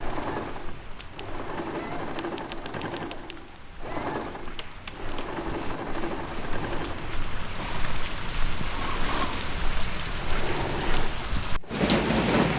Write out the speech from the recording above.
(no speech)